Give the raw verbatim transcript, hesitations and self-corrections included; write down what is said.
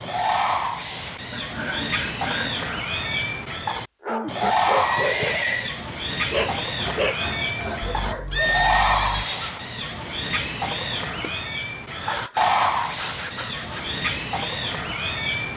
(no speech)